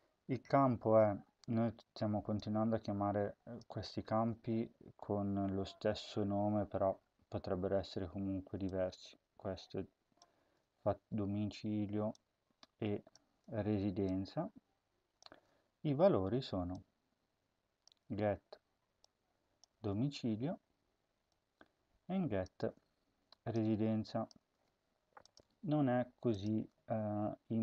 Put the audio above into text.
Il campo è, noi stiamo continuando a chiamare questi campi con lo stesso nome, però potrebbero essere comunque diversi. Questo è domicilio e residenza. I valori sono get domicilio e get residenza. Non è così